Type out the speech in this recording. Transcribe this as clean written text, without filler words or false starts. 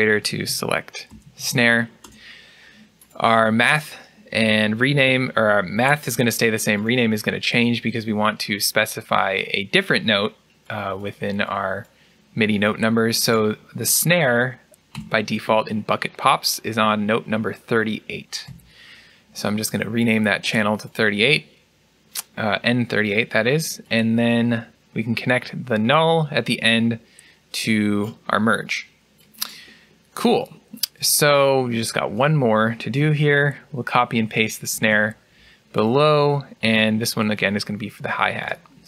to select snare. Our math and rename, or our math is going to stay the same. Rename is going to change because we want to specify a different note within our MIDI note numbers. So the snare by default in Bucket Pops is on note number 38. So I'm just going to rename that channel to 38, N38 that is, and then we can connect the null at the end to our merge. Cool. So we just got one more to do here. We'll copy and paste the snare below, and this one again is going to be for the hi-hat.